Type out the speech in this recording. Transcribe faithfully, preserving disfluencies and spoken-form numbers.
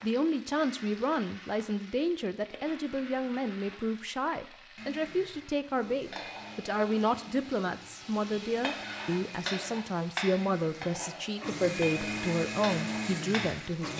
The only chance we run lies in the danger that eligible young men may prove shy and refuse to take our bait. But are we not diplomats, mother dear? As you sometimes see a mother press the cheek of her babe to her own, he drew them to his